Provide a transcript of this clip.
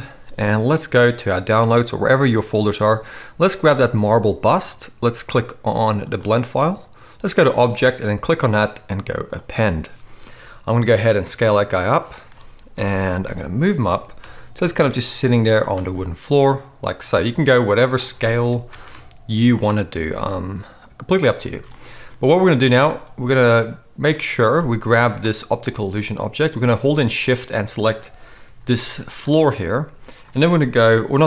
And let's go to our downloads or wherever your folders are. Let's grab that marble bust. Let's click on the blend file. Let's go to object and then click on that and go append. I'm gonna go ahead and scale that guy up and I'm gonna move him up. So it's kind of just sitting there on the wooden floor like so. You can go whatever scale you wanna do, completely up to you. But what we're gonna do now, we're gonna make sure we grab this optical illusion object. We're gonna hold in shift and select this floor here. And then we're gonna go,